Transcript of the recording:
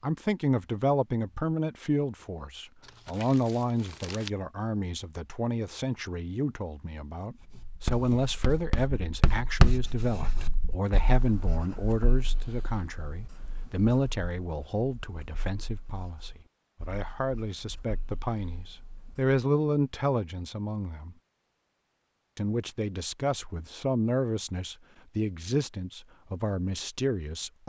I'm thinking of developing a permanent field force, along the lines of the regular armies of the 20th century you told me about. So unless further evidence actually is developed, or the heaven-born orders to the contrary, the military will hold to a defensive policy. But I hardly suspect the Pineys. There is little intelligence among them, in which they discuss with some nervousness the existence of our mysterious